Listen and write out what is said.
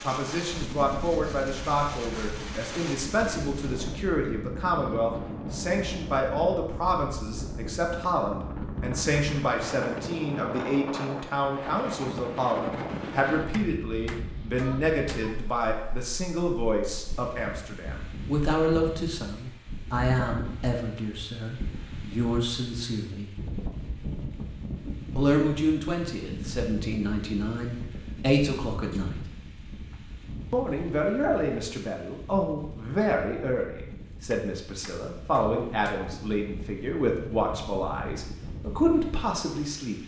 Propositions brought forward by the stockholder as indispensable to the security of the Commonwealth, sanctioned by all the provinces except Holland, and sanctioned by 17 of the 18 town councils of Holland, had repeatedly been negatived by the single voice of Amsterdam. With our love to some, I am ever, dear sir, yours sincerely. Palermo, June 20th, 1799, 8 o'clock at night. Morning, very early, Mr. Bellew. Oh, very early, said Miss Priscilla, following Adam's laden figure with watchful eyes. Couldn't possibly sleep